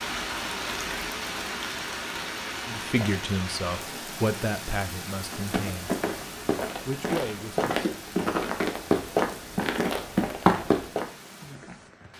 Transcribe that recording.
He figured to himself what that packet must contain. Which way was it?